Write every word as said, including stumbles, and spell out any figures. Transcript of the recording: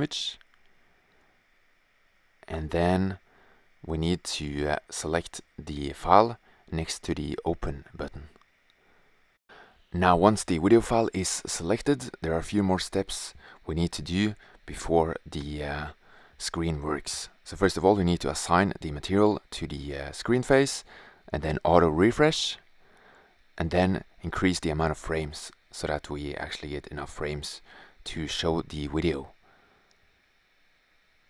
and then we need to uh, select the file next to the open button. Now once the video file is selected, there are a few more steps we need to do before the uh, screen works. So first of all, we need to assign the material to the uh, screen face, and then auto refresh, and then increase the amount of frames so that we actually get enough frames to show the video.